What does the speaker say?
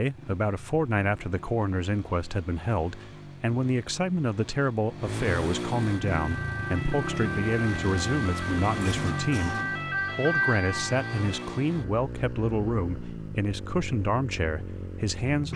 about a fortnight after the coroner's inquest had been held, and when the excitement of the terrible affair was calming down and Polk Street beginning to resume its monotonous routine, old Grannis sat in his clean, well-kept little room in his cushioned armchair, his hands